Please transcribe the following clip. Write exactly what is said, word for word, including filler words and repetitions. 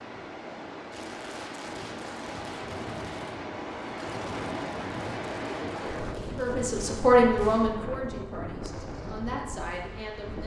Purpose of supporting the Roman foraging parties on that side and the